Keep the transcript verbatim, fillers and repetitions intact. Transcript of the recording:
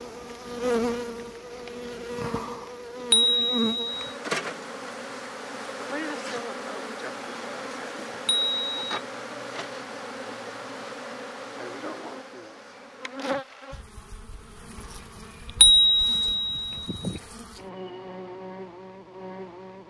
(no speech)